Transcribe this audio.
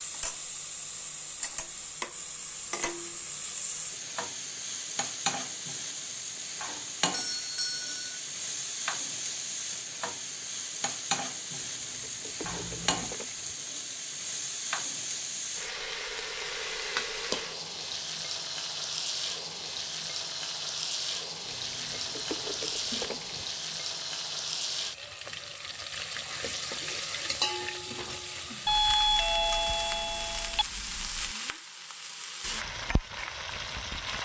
(no speech)